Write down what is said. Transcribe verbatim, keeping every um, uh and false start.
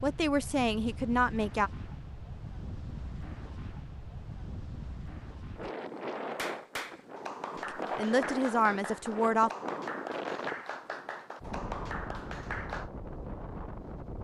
What they were saying he could not make out. And lifted his arm as if to ward off.